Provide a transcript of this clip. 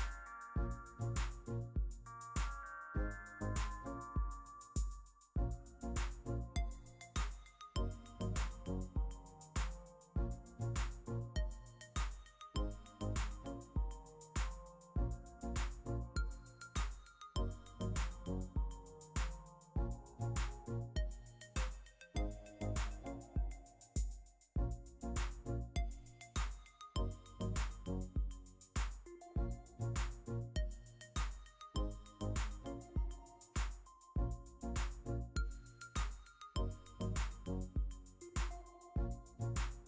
(no speech)